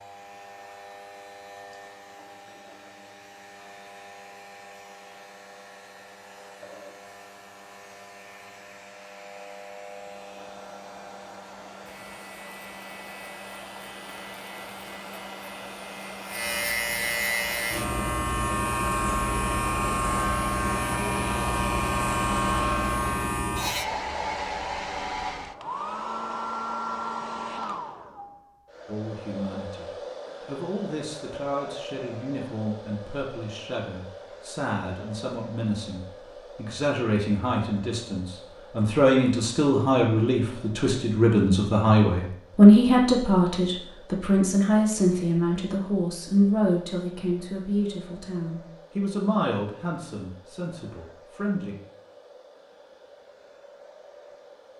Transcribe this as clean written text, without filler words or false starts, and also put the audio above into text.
All humanity. Of all this the clouds shed a uniform and purplish shadow, sad and somewhat menacing, exaggerating height and distance, and throwing into still higher relief the twisted ribbons of the highway. When he had departed, the prince and Hyacinthia mounted the horse and rode till they came to a beautiful town. He was a mild, handsome, sensible, friendly,